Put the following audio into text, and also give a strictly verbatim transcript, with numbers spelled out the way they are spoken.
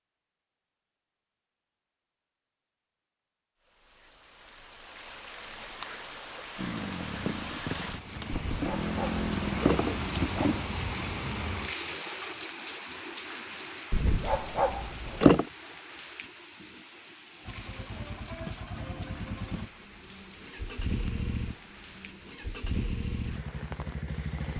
(no speech)